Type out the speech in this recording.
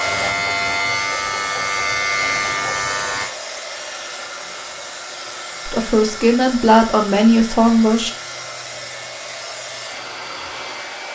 The first skin and blood on many a song was